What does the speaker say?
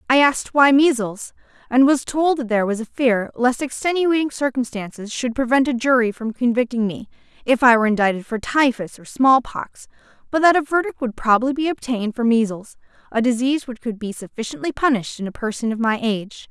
I asked why measles, and was told that there was a fear lest extenuating circumstances should prevent a jury from convicting me if I were indicted for typhus or smallpox, but that a verdict would probably be obtained for measles, a disease which could be sufficiently punished in a person of my age.